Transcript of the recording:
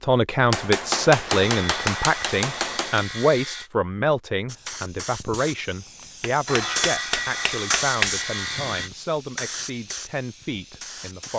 on account of its settling and compacting, and waste from melting and evaporation, the average depth actually found at any time seldom exceeds 10 feet in the forest.